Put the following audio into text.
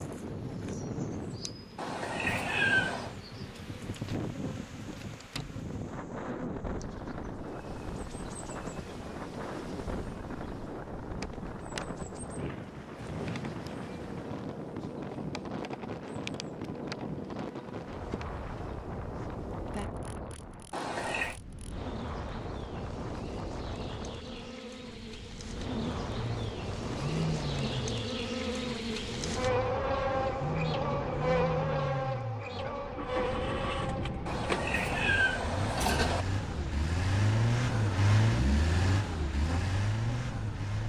(no speech)